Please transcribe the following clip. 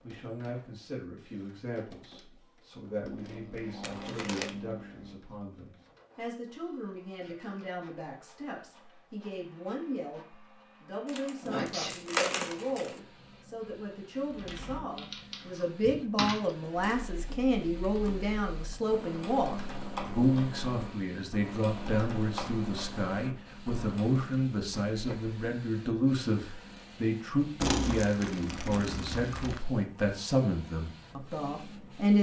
We shall now consider a few examples, so that we may base our further deductions upon them. As the children began to come down the back steps, he gave one yelp, doubled himself up and began to roll, so that what the children saw was a big ball of molasses candy rolling down the sloping walk, booming softly as they dropped downwards through the sky with a motion the size of them rendered delusive. They trooped up the avenue towards the central point that summoned them. And